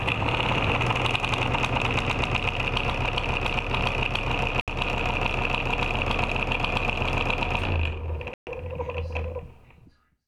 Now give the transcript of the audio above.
(no speech)